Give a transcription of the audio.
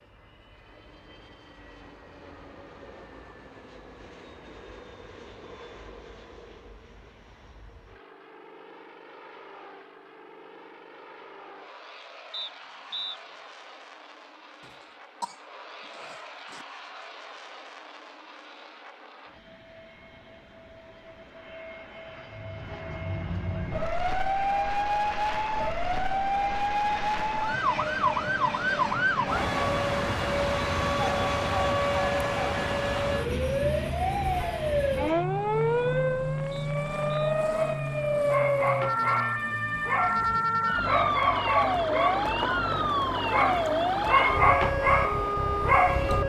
(no speech)